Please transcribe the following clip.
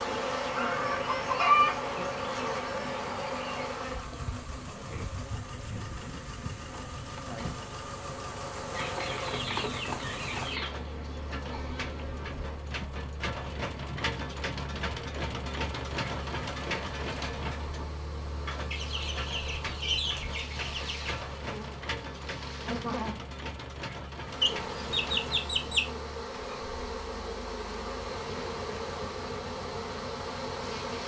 (no speech)